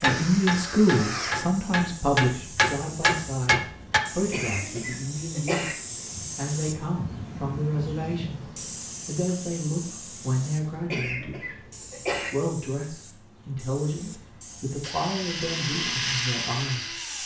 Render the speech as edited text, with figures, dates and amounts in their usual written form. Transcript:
An Indian school sometimes publish side-by-side photographs of the Indian youth as they come from the reservation, as though they look when they are graduated, well-dressed, intelligent, with the fire of their youth in their eyes.